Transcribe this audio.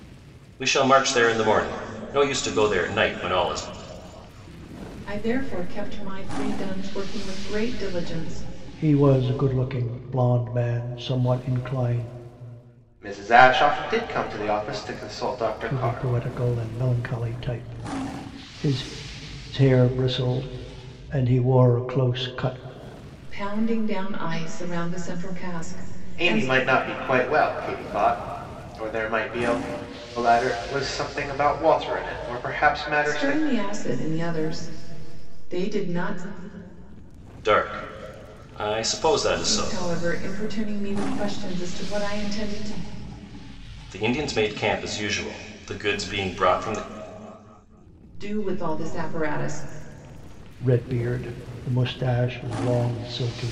We shall march there in the morning. No use to go there at night when all is... I therefore kept my 3 guns working with great diligence. He was a good-looking, blond man, somewhat inclined. Mrs. Ashoff did come to the office to consult Dr. Carr. A poetical and melancholy type. His hair bristled, and he wore a close cut. Pounding down ice around the central cask. Amy might not be quite well, Katie thought. Or there might be a ladder with something about Walter in it, or perhaps matters... Stirring the acid in the others. They did not... Dark. I suppose that is so. However, importuning me with questions as to what I intended to... The Indians made camp as usual, the goods being brought from the... Do with all this apparatus. Redbeard. The mustache was long and silky.